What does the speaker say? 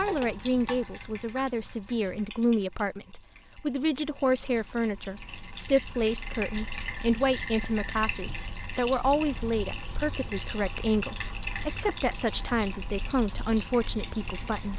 parlor at Green Gables was a rather severe and gloomy apartment, with rigid horsehair furniture, stiff lace curtains, and white antimacassars that were always laid at a perfectly correct angle, except at such times as they clung to unfortunate people's buttons.